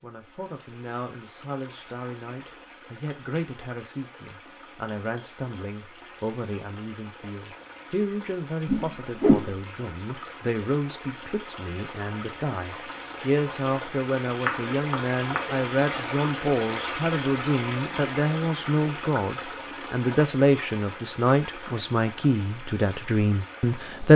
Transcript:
When I thought of him now in the silent starry night, a yet greater terror seized me, and I ran stumbling over the uneven field. Huge and very positive for their drum, they rose betwixt me and the sky. Years after, when I was a young man, I read John Paul's terrible dream that there was no God, and the desolation of this night was my key to that dream.